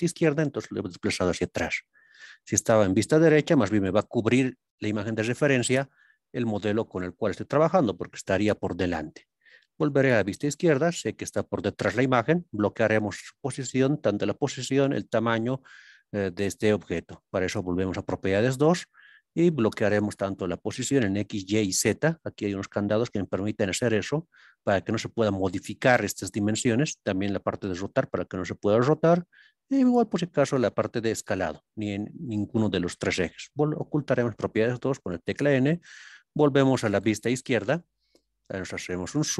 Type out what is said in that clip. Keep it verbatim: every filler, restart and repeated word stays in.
vista izquierda, entonces lo he desplazado hacia atrás. Si estaba en vista derecha, más bien me va a cubrir la imagen de referencia el modelo con el cual estoy trabajando, porque estaría por delante. Volveré a la vista izquierda, sé que está por detrás la imagen, bloquearemos su posición, tanto la posición, el tamaño eh, de este objeto. Para eso volvemos a propiedades dos y bloquearemos tanto la posición en X, Y y Z. Aquí hay unos candados que me permiten hacer eso para que no se puedan modificar estas dimensiones. También la parte de rotar para que no se pueda rotar. E igual por si acaso la parte de escalado, ni en ninguno de los tres ejes. Vol- ocultaremos propiedades dos con el tecla N. Volvemos a la vista izquierda. Nos hacemos un zoom.